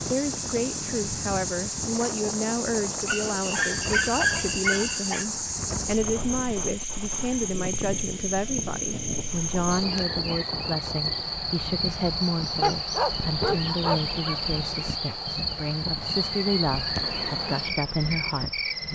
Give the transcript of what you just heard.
There is great truth, however, in what you have now urged of the allowances which ought to be made for him, and it is my wish to be candid in my judgment of everybody." When John heard the words of blessing, he shook his head mournfully, and turned away to retrace his steps, praying that Sisterly love that gushed up in her heart